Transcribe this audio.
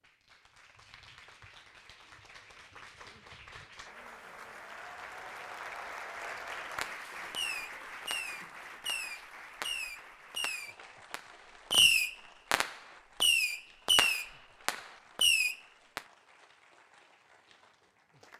(no speech)